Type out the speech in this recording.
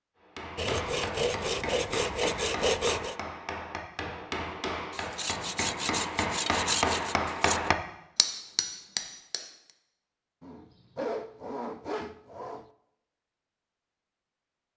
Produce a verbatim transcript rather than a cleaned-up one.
(no speech)